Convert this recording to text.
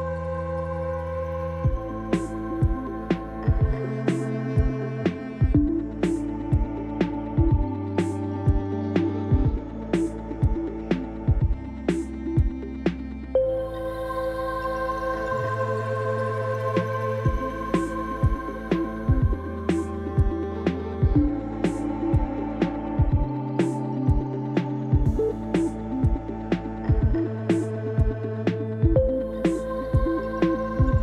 (no speech)